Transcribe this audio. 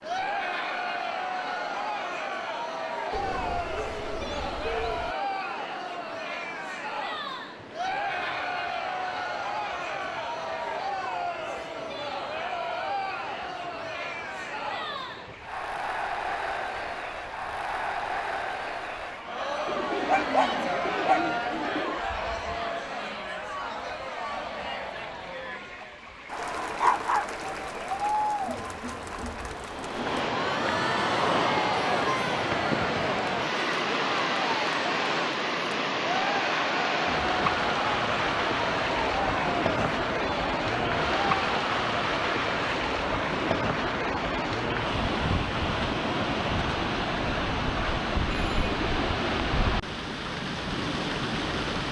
(no speech)